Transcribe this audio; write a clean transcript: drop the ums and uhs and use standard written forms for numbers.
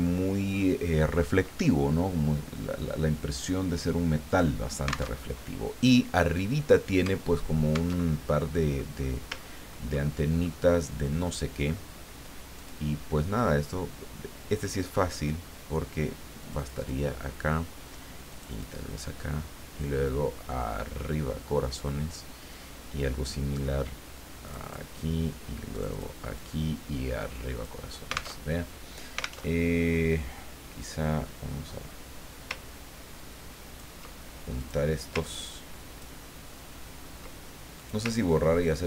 muy reflectivo, ¿no? Como la impresión de ser un metal bastante reflectivo. Y arribita tiene pues como un par de antenitas de no sé qué. Y pues nada, este sí es fácil porque bastaría acá y tal vez acá y luego arriba corazones y algo similar aquí y luego aquí y arriba corazones. Vean, quizá vamos a juntar estos, no sé si borrar y hacer